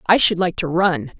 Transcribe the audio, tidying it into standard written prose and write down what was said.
I should like to run.